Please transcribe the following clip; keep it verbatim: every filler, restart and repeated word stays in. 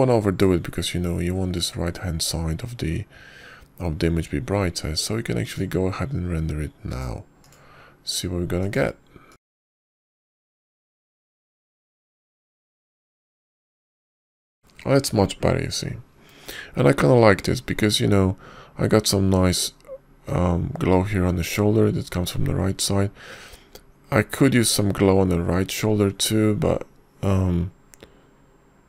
don't overdo it, because you know you want this right hand side of the of the image be brighter, so you can actually go ahead and render it now. See what we're gonna get. Oh, it's much better, you see. And I kind of like this because, you know, I got some nice um, glow here on the shoulder that comes from the right side. I could use some glow on the right shoulder too, but um,